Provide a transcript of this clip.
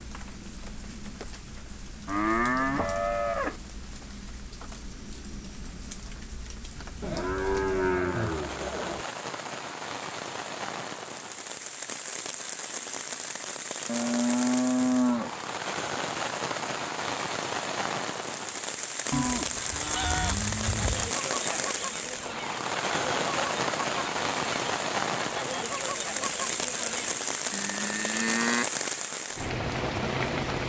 (no speech)